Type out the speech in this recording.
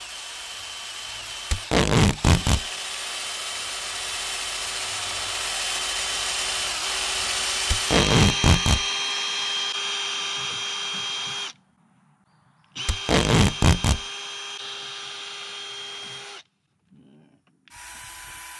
(no speech)